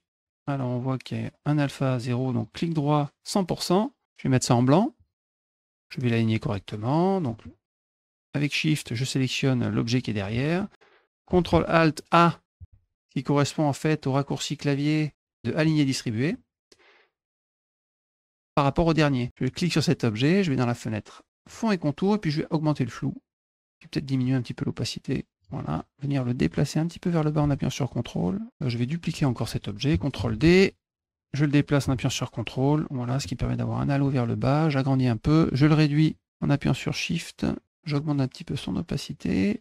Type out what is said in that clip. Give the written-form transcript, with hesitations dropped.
Alors on voit qu'il y a un alpha 0, donc clic droit 100%. Je vais mettre ça en blanc. Je vais l'aligner correctement. Donc avec Shift, je sélectionne l'objet qui est derrière. CTRL ALT A, qui correspond en fait au raccourci clavier de aligner distribuer. Par rapport au dernier. Je clique sur cet objet, je vais dans la fenêtre fond et contour, et puis je vais augmenter le flou. Je vais peut-être diminuer un petit peu l'opacité. Voilà, venir le déplacer un petit peu vers le bas en appuyant sur CTRL. Je vais dupliquer encore cet objet, CTRL D. Je le déplace en appuyant sur CTRL. Voilà, ce qui permet d'avoir un halo vers le bas. J'agrandis un peu, je le réduis en appuyant sur Shift. J'augmente un petit peu son opacité.